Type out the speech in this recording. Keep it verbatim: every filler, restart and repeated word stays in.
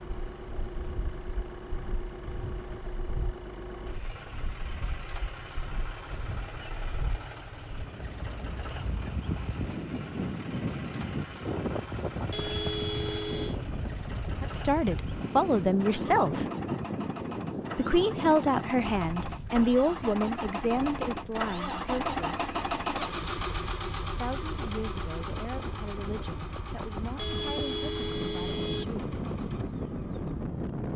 Started. Follow them yourself. The queen held out her hand, and the old woman examined its lines closely. Thousands of years ago, the Arabs had a religion that was not entirely different from that of the Jews.